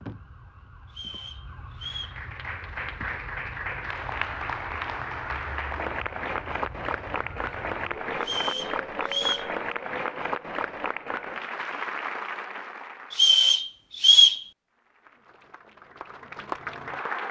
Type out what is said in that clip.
(no speech)